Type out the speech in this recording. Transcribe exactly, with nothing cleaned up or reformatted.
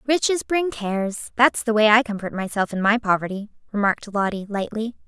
Riches bring cares. That's the way I comfort myself in my poverty, remarked Lottie lightly.